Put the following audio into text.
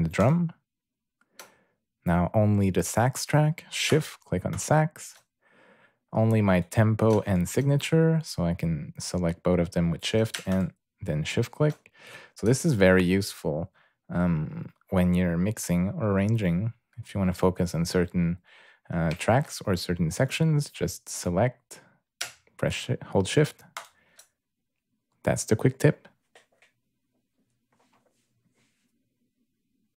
the drum. Now only the sax track, shift, click on sax. Only my tempo and signature, so I can select both of them with shift and then shift click. So this is very useful when you're mixing or arranging. If you want to focus on certain tracks or certain sections, just select, hold shift. That's the quick tip.